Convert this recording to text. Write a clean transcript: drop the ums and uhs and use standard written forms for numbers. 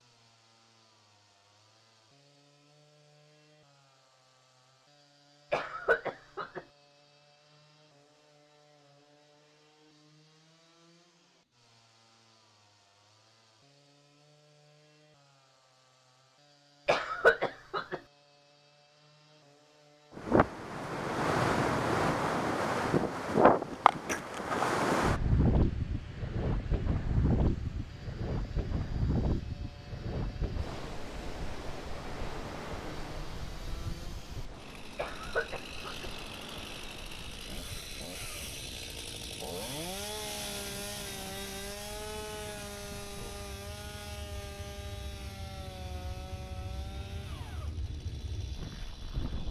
(no speech)